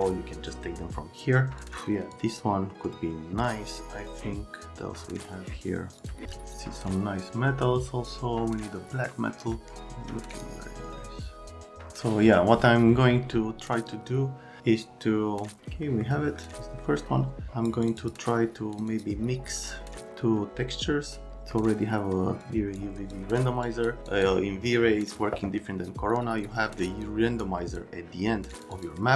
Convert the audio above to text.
You can just take them from here. Yeah, this one could be nice, I think. What else we have here? See some nice metals also. We need a black metal. Looking very nice. So yeah, what I'm going to try to do is to... Okay, we have it. It's the first one. I'm going to try to maybe mix two textures. So already have a UV randomizer. In V-Ray it's working different than Corona. You have the randomizer at the end of your map.